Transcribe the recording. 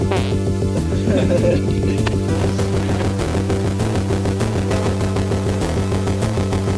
(no speech)